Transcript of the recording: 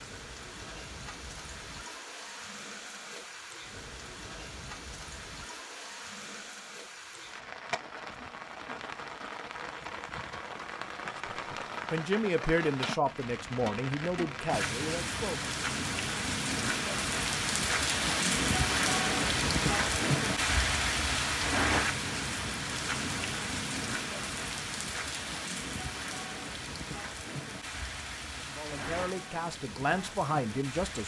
When Jimmy appeared in the shop the next morning, he noted casually that spoke. Cast a glance behind him just as